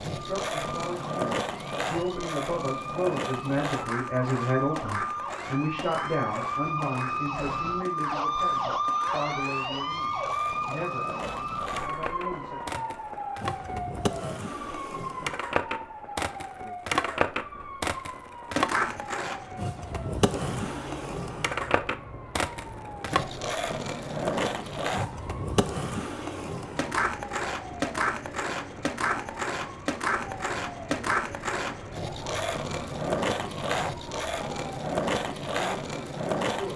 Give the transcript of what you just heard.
The opening above us closed as magically as it had opened, and we shot down, unharmed, into a dimly lit apartment far below the arena. Never have I known such a...